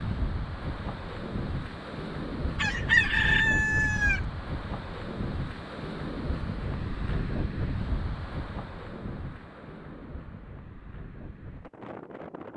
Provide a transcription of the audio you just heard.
(no speech)